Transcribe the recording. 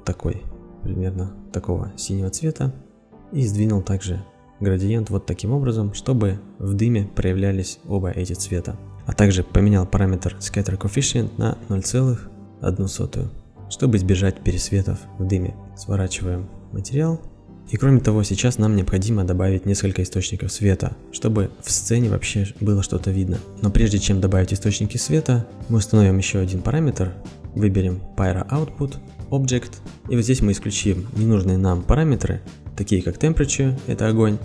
такой, примерно такого синего цвета. И сдвинул также градиент вот таким образом, чтобы в дыме проявлялись оба эти цвета. А также поменял параметр Scatter Coefficient на 0,1, чтобы избежать пересветов в дыме. Сворачиваем материал. И кроме того, сейчас нам необходимо добавить несколько источников света, чтобы в сцене вообще было что-то видно. Но прежде чем добавить источники света, мы установим еще один параметр. Выберем Pyro Output, Object. И вот здесь мы исключим ненужные нам параметры, такие как Temperature, это огонь,